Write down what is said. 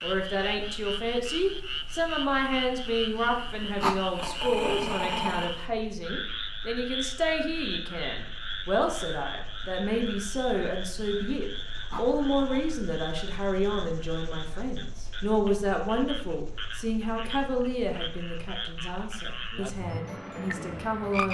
Or if that ain't to your fancy, some of my hands being rough and having old scores on account of hazing, then you can stay here, you can. Well, said I, that may be so, and so be it. All the more reason that I should hurry on and join my friends. Nor was that wonderful, seeing how cavalier had been the captain's answer. His hand, and he said, come along.